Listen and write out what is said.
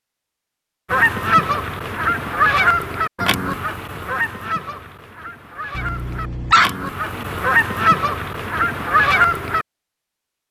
(no speech)